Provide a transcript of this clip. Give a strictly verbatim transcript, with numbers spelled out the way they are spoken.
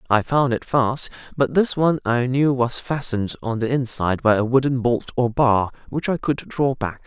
I found it fast, but this one I knew was fastened on the inside by a wooden bolt or bar, which I could draw back.